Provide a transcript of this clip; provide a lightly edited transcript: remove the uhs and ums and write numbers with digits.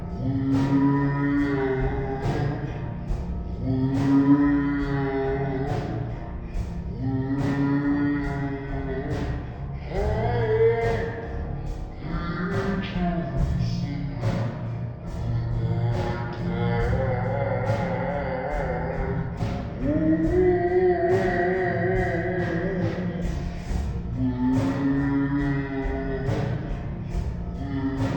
(no speech)